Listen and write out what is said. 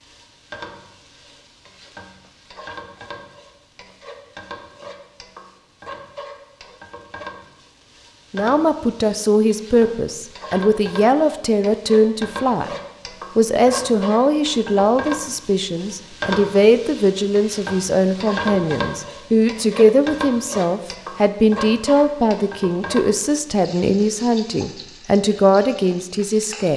Now Maputa saw his purpose, and with a yell of terror turned to fly. Was as to how he should lull the suspicions and evade the vigilance of his own companions, who, together with himself, had been detailed by the king to assist Hadden in his hunting, and to guard against his escape.